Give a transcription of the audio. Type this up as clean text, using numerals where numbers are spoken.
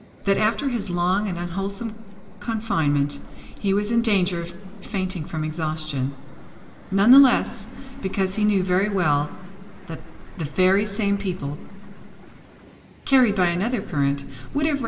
that after his long and unwholesome confinement he was in danger of fainting from exhaustion. Nonetheless, because he knew very well that the very same people, carried by another current, would have